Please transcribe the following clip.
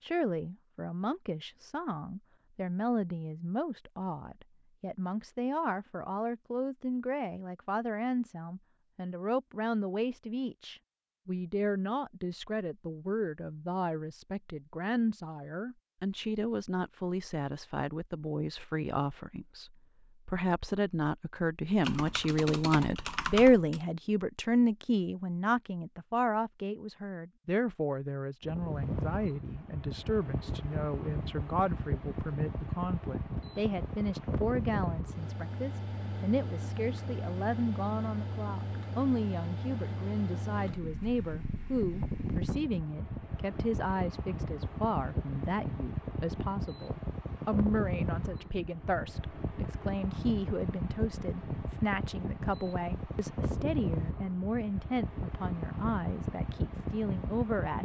surely for a monkish song their melody is most odd. Yet monks they are, for all are clothed in gray, like Father Anselm, and a rope round the waist of each." "We dare not discredit the word of thy respected grandsire." Anchita was not fully satisfied with the boy's free offerings. Perhaps it had not occurred to him what she really wanted. Barely had Hubert turned the key when knocking at the far-off gate was heard. "Therefore there is general anxiety and disturbance to know if Sir Godfrey will permit the conflict." They had finished 4 gallons since breakfast, and it was scarcely 11 gone on the clock. Only young Hubert grinned aside to his neighbour, who, perceiving it, kept his eyes fixed as far from that youth as possible. "A murrain on such pagan thirst!" exclaimed he who had been toasted, snatching the cup away. "Is steadier and more intent upon your eyes that keep stealing over at